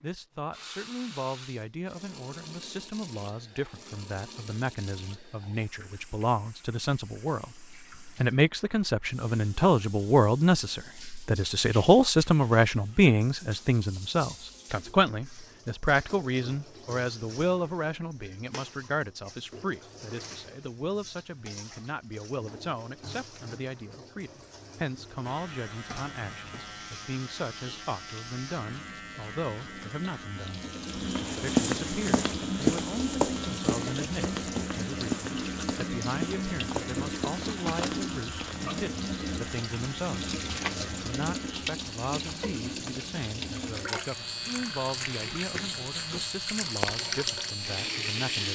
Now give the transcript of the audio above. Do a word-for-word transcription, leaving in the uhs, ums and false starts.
This thought certainly involves the idea of an order and a system of laws different from that of the mechanism of nature which belongs to the sensible world, and it makes the conception of an intelligible world necessary, that is to say, the whole system of rational beings as things in themselves. Consequently, as practical reason, or as the will of a rational being, it must regard itself as free, that is to say, the will of such a being cannot be a will of its own except under the idea of freedom. Hence come all judgments on actions as being such as ought to have been done, although they have not been done. Contradiction disappears. They would only betake themselves in admitting, as is reasonable, that behind the appearances there must also lie at their root and hidden the things in themselves. Do not expect laws of these to be the same as those of government. It involves the idea of an order and a system of laws different from that of the mechanism